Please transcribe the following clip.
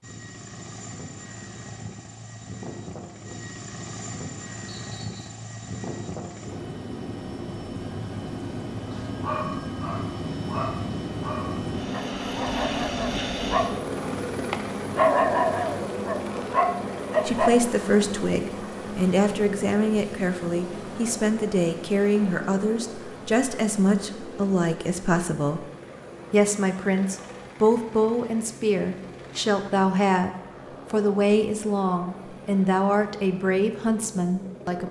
She placed the first twig, and after examining it carefully, he spent the day carrying her others just as much alike as possible. Yes, my prince, both bow and spear shalt thou have, for the way is long, and thou art a brave huntsman like a